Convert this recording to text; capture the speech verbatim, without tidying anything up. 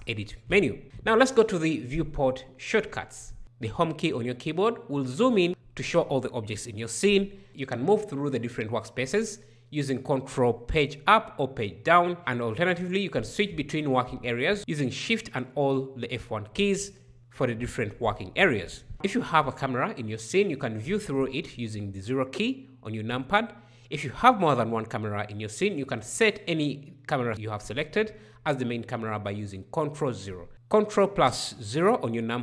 edit menu. Now let's go to the viewport shortcuts. The home key on your keyboard will zoom in to show all the objects in your scene. You can move through the different workspaces using control page up or page down, and alternatively you can switch between working areas using shift and all the F one keys for the different working areas. If you have a camera in your scene, you can view through it using the zero key on your numpad. If you have more than one camera in your scene, you can set any camera you have selected as the main camera by using control zero. Control plus zero on your numpad